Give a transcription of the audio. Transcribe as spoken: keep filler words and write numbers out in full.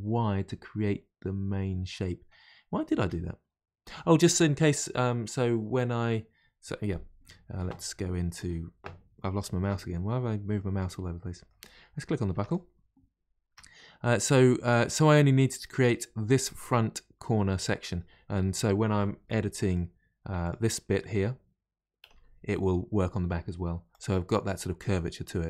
Y to create the main shape. Why did I do that? Oh, just in case, um, so when I, so yeah, uh, let's go into, I've lost my mouse again. Why have I moved my mouse all over the place? Let's click on the buckle. Uh, so, uh, so I only needed to create this front corner section. And so when I'm editing uh, this bit here, it will work on the back as well. So I've got that sort of curvature to it.